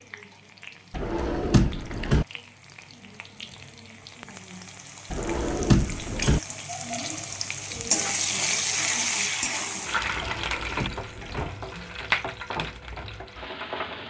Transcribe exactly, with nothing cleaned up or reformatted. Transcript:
(no speech)